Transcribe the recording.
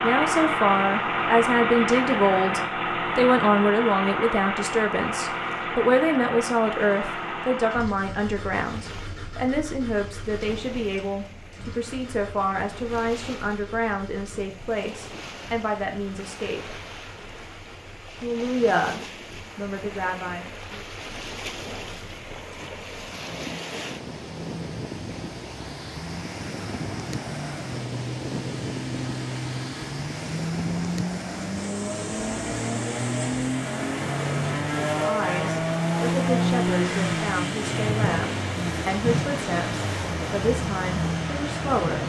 Now so far as had been digged of old, they went onward along it without disturbance. But where they met with solid earth, they dug a mine underground, and this in hopes that they should be able to proceed so far as to rise from underground in a safe place, and by that means escape. Hallelujah, murmured the rabbi. Shepherds went down his stray lamb, and heard footsteps, but this time they were slower,